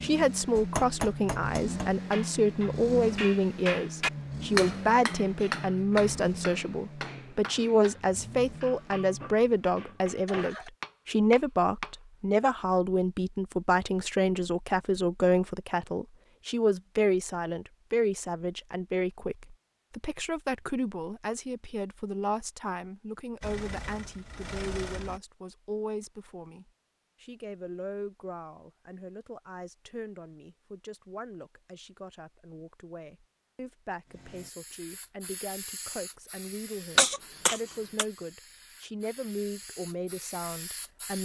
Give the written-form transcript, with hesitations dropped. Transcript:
She had small cross-looking eyes and uncertain, always moving ears. She was bad-tempered and most unsociable, but she was as faithful and as brave a dog as ever lived. She never barked, never howled when beaten for biting strangers or Kaffirs or going for the cattle. She was very silent, very savage, and very quick. The picture of that kudu bull, as he appeared for the last time, looking over the anteater the day we were lost, was always before me. She gave a low growl, and her little eyes turned on me for just one look as she got up and walked away. I moved back a pace or two and began to coax and wheedle her, but it was no good. She never moved or made a sound, and